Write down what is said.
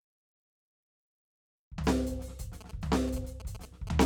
(no speech)